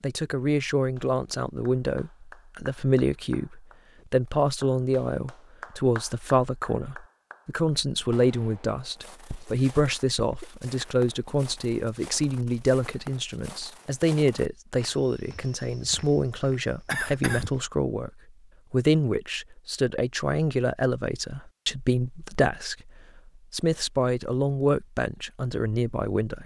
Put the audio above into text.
They took a reassuring glance out the window at the familiar cube, then passed along the aisle towards the farther corner. The contents were laden with dust, but he brushed this off and disclosed a quantity of exceedingly delicate instruments. As they neared it, they saw that it contained a small enclosure of heavy metal scrollwork, within which stood a triangular elevator, which had been the desk. Smith spied a long workbench under a nearby window.